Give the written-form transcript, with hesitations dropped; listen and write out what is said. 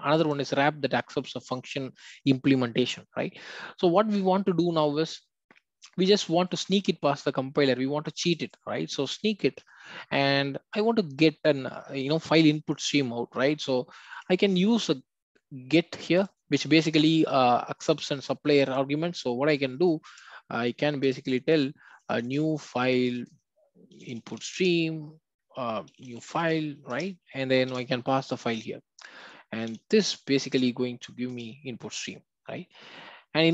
Another one is wrap that accepts a function implementation, right? So what we want to do now is we just want to sneak it past the compiler. We want to cheat it, right? So sneak it, and I want to get an file input stream out, right? So I can use a get here, which basically accepts and supplier argument. So what I can do, I can basically tell a new file input stream, new file, right? And then I can pass the file here, and this basically going to give me input stream, right?